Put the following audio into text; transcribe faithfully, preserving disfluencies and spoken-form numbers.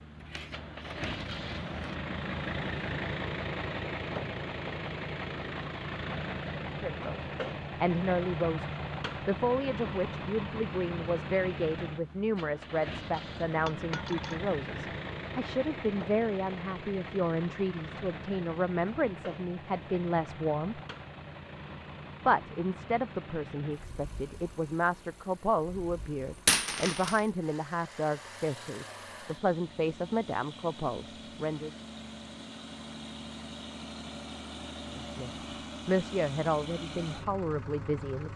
and an early rose, the foliage of which, beautifully green, was variegated with numerous red specks announcing future roses. I should have been very unhappy if your entreaties to obtain a remembrance of me had been less warm. But instead of the person he expected, it was Master Cropole who appeared, and behind him in the half-dark staircase, the pleasant face of Madame Cropole, rendered... Monsieur had already been tolerably busy in the